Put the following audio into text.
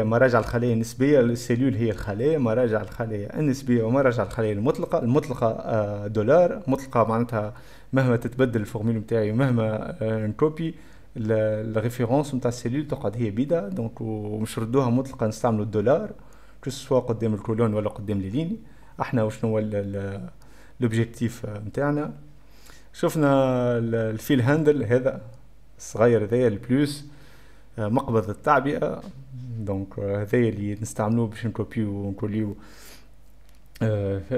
مراجع الخلية النسبية، السيلول هي الخلية، مراجع الخلية النسبية ومراجع الخلية المطلقة. المطلقة دولار، مطلقة معناتها مهما تتبدل الفورميل نتاعي ومهما نكوبي الريفيرونس نتاع السيلول تقعد هي بيدا، دونك ومش ردوها مطلقة نستعملوا الدولار سواء قدام الكولون ولا قدام ليني. احنا وشنو هو لوبجيكتيف نتاعنا؟ شفنا الفيل هاندل هذا الصغير هذايا البلوس، مقبض التعبئة، دونك هذايا اللي نستعملوه باش نكوبيو ونكوليو